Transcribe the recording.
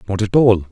Not at all.